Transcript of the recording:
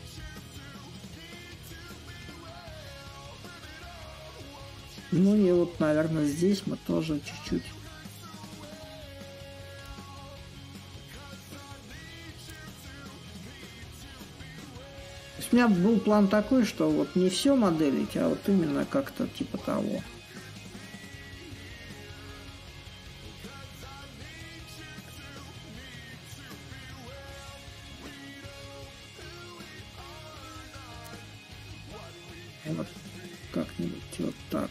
Ну и вот, наверное, здесь мы тоже чуть-чуть у меня был план такой, что вот не все моделить, а вот именно как-то типа того. Вот как-нибудь вот так.